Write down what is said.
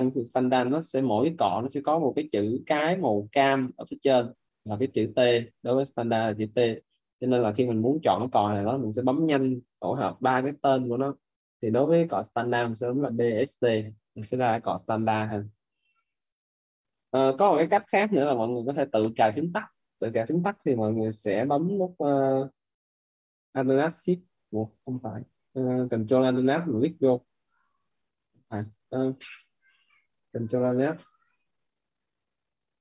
thì pandan nó sẽ mỗi cái cọ nó sẽ có một cái chữ cái màu cam ở phía trên là cái chữ T, đối với standard là chữ T. Cho nên là khi mình muốn chọn cái cọ này đó, mình sẽ bấm nhanh tổ hợp 3 cái tên của nó. Thì đối với cọ standard mình sẽ bấm là BST, mình sẽ ra cọ standard ha. Có một cái cách khác nữa là mọi người có thể tự cài phím tắt. Tự cài phím tắt thì mọi người sẽ bấm nút Alternate Shift, không phải Control Alternate mình click vô. Control Alternate